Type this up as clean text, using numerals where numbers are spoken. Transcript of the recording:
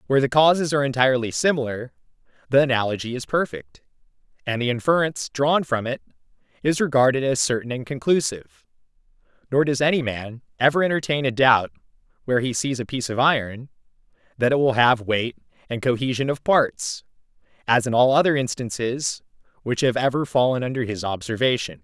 Where the causes are entirely similar, the analogy is perfect, and the inference drawn from it is regarded as certain and conclusive. Nor does any man ever entertain a doubt where he sees a piece of iron that it will have weight and cohesion of parts, as in all other instances which have ever fallen under his observation.